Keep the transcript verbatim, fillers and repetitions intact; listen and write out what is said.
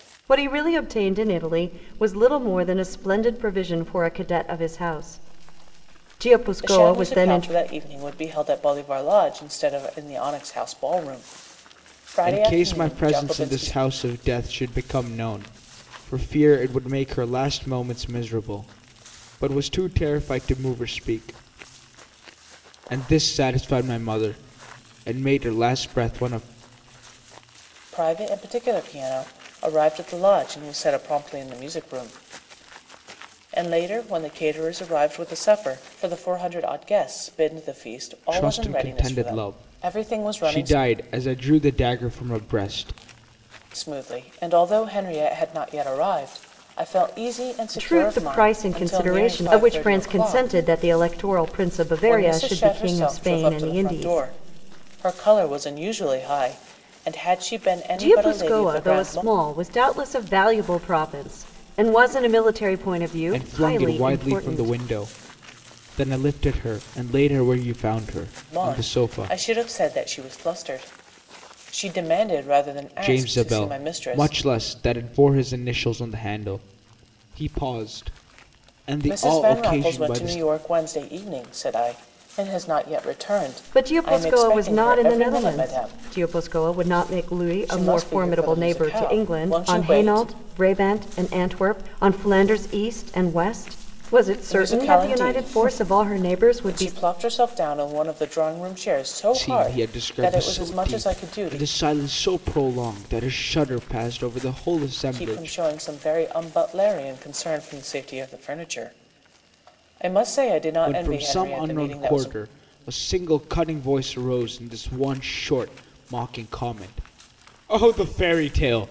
What he really obtained in Italy was little more than a splendid provision for a cadet of his house. Giapuscoa was then in for that evening would be held at Bolivar Lodge instead of in the Onyx House ballroom. Friday in case my presence in this house of death should become known, for fear it would make her last moments miserable, but was too terrified to move or speak. And this satisfied my mother, and made her last breath one of private and particular piano arrived at the lodge and was set up promptly in the music room. And later, when the caterers arrived with the supper for the four hundred odd guests bidden to the feast, all Trust was in readiness for them. Love. Everything was running. She died as I drew the dagger from her breast. Smoothly, and although Henriette had not yet arrived, I felt easy and secure of mind. The price and consideration of which France consented that the Electoral Prince of Bavaria should be King of Spain and the Indies. Door, her color was unusually high, and had she been any but a lady of the though small, was doubtless of valuable province, and was in a military point of view and flung highly it widely important. From the window. Then I lifted her and laid her where you found her, Mon, on the sofa. I should have said that she was flustered. She demanded rather than asked James to Zabel, see my mistress. Much less that it bore his initials on the handle. He paused, and the Missus all Van Raffles went to New York Wednesday evening, said I, and has not yet returned. But Giapuscoa was not in the Netherlands. Giapuscoa would not make Louis a more formidable neighbor to England on Hainault, Brabant, and Antwerp, on Flanders east and west. Was it certain that the united force of all her neighbors would be... She plopped herself down on one of the drawing-room chairs so hard that it was as much as I could do to... The silence so prolonged that a shudder passed over the whole assemblage. Keep from showing some very unbutlerian concern for the safety of the furniture. I must say I did not envy Henry at the meeting that was... When from some unknown quarter, a single cutting voice arose in this one short, mocking comment. Oh, the fairy tale!